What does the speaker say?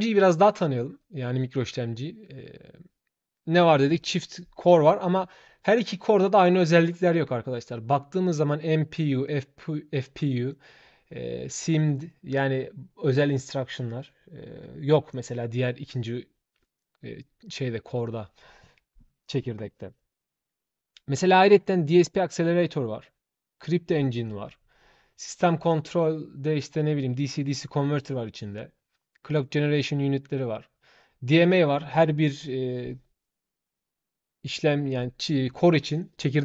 biraz daha tanıyalım. Yani mikro işlemci. Ne var dedik? Çift core var ama her iki core'da da aynı özellikler yok arkadaşlar. Baktığımız zaman MPU, FPU, SIMD yani özel instruction'lar yok mesela diğer ikinci core'da, çekirdekte. Mesela ayrıca DSP Accelerator var. Crypto Engine var. Sistem Control'de işte ne bileyim DC-DC Converter var içinde. Clock Generation Unit'leri var. DMA var. Her bir işlem yani core için çekirdek